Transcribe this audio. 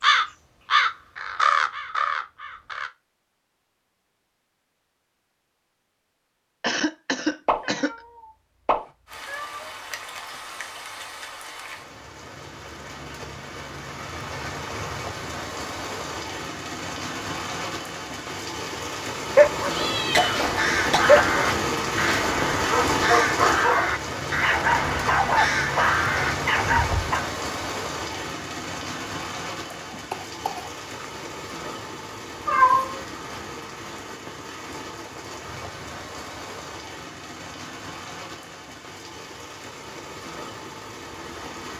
(no speech)